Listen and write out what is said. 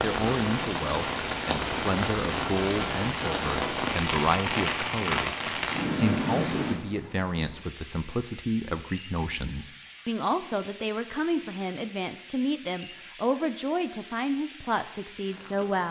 Their oriental wealth and splendor of gold and silver and variety of colors seemed also to be at variance with the simplicity of Greek notions. Believing also that they were coming for him, advanced to meet them, overjoyed to find his plot succeed so well.